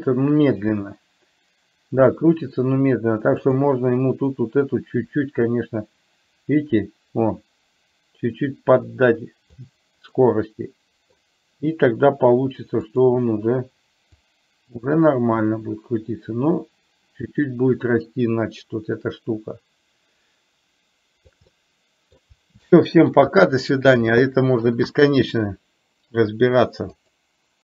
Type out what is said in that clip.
но медленно. Да, крутится, но медленно. Так что можно ему тут вот эту чуть-чуть, конечно, видите, чуть-чуть поддать скорости. И тогда получится, что он уже нормально будет крутиться. Но чуть-чуть будет расти, значит, вот эта штука. Все, всем пока, до свидания. А это можно бесконечно разбираться.